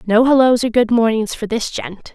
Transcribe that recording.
No hellos or good mornings for this gent.